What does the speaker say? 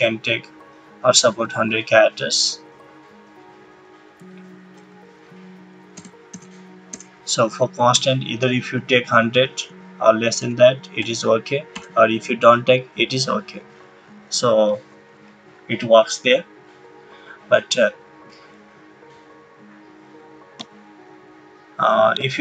can take or support 100 characters. So for constant, either if you take 100 or less than that, it is okay, or if you don't take, it is okay. So it works there. But if